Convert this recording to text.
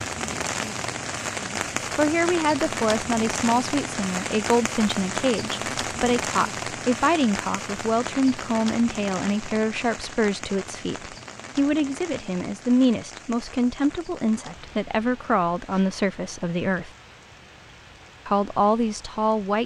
For here we had before us not a small sweet singer, a goldfinch in a cage, but a cock, a fighting cock with well-trimmed comb and tail and a pair of sharp spurs to its feet. He would exhibit him as the meanest, most contemptible insect that ever crawled on the surface of the earth. Called all these tall, white